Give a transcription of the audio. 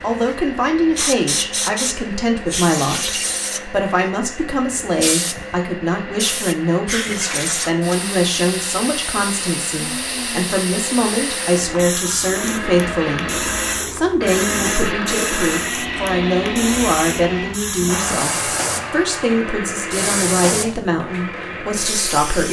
Although confined in a cage, I was content with my lot. But if I must become a slave, I could not wish for a nobler mistress than one who has shown so much constancy, and from this moment I swear to serve you faithfully. Some day you will put me to the proof, for I know who you are better than you do yourself. First thing the princess did on arriving at the mountain was to stop her